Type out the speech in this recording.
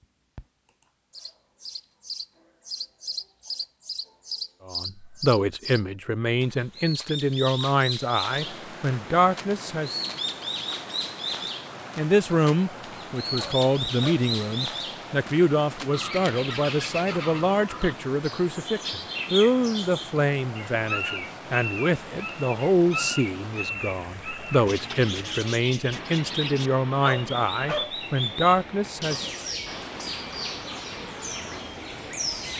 Though its image remains an instant in your mind's eye, when darkness has... In this room, which was called the meeting room, Nekhludoff was startled by the sight of a large picture of the Crucifixion. Soon the flame vanishes, and with it the whole scene is gone, though its image remains an instant in your mind's eye, when darkness has...